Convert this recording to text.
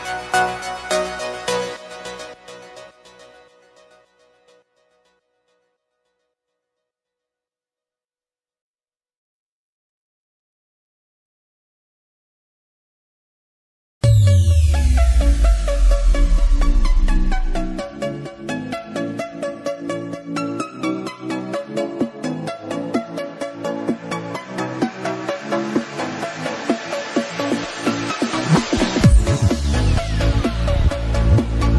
(no speech)